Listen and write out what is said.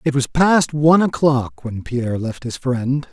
It was past 1 o'clock when Pierre left his friend,